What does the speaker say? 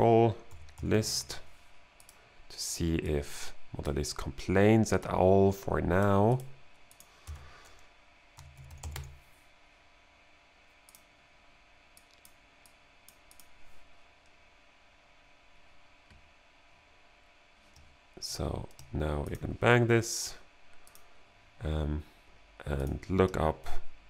control list to see if model is complaints at all for now. So now we can bang this and look up